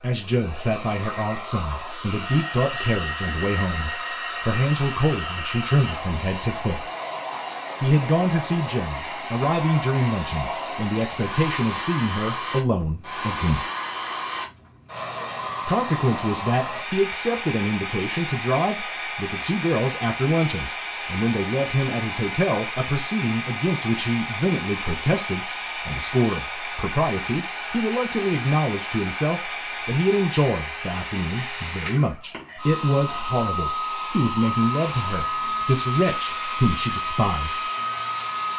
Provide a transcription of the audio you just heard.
As Jo sat by her aunt's side in the deep dark carriage on the way home, her hands were cold and she trembled from head to foot. He had gone to see Jo, arriving during luncheon, in the expectation of seeing her alone again. Consequence was that he accepted an invitation to drive with the two girls after luncheon, and when they left him at his hotel, a proceeding against which he vehemently protested on the score of propriety, he reluctantly acknowledged to himself that he had enjoyed the afternoon very much. It was horrible. He was making love to her, this wretch whom she despised.